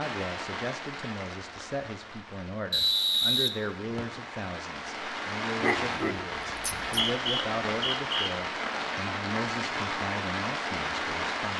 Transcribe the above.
Yahweh suggested to Moses to set his people in order, under their rulers of thousands, and rulers of hundreds, who lived without order before, and Moses complied in all things with his promise.